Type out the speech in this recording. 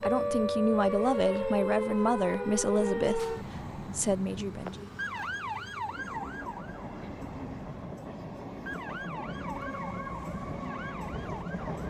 I don't think you knew my beloved, my reverend mother, Miss Elizabeth, said Major Benji.